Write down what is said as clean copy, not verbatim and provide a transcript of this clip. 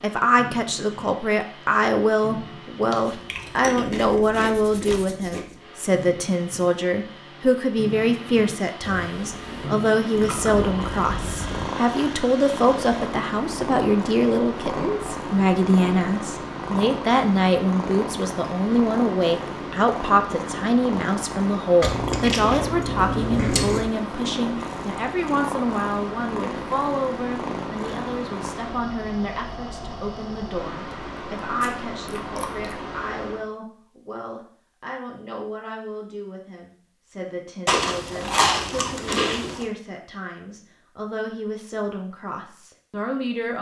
If I catch the culprit, I will, well, I don't know what I will do with him, said the tin soldier, who could be very fierce at times, although he was seldom cross. Have you told the folks up at the house about your dear little kittens? Raggedy Ann asked. Late that night, when Boots was the only one awake, out popped a tiny mouse from the hole. The dollies were talking and pulling and pushing, and every once in a while one would fall over and the others would step on her in their efforts to open the door. If I catch the culprit, I will, well, I don't know what I will do with him, said the tin soldier, who could be very fierce at times, although he was seldom cross. Our leader